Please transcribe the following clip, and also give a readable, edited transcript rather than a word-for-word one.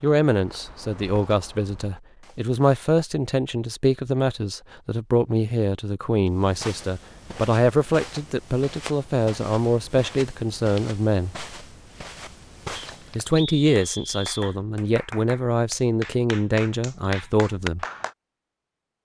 "Your Eminence," said the august visitor, "it was my first intention to speak of the matters that have brought me here to the Queen, my sister, but I have reflected that political affairs are more especially the concern of men. It is 20 years since I saw them, and yet whenever I have seen the King in danger, I have thought of them.